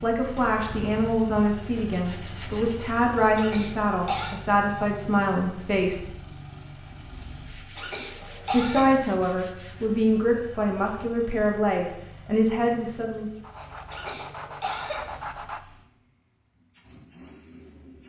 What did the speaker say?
Like a flash, the animal was on its feet again, but with Tad riding in the saddle, a satisfied smile on his face. His sides, however, were being gripped by a muscular pair of legs, and his head was suddenly...